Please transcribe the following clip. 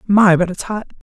My, but it's hot.